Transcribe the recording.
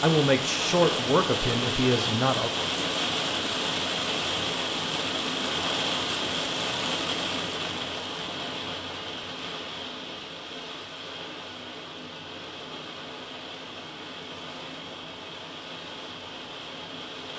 I will make short work of him if he is not up.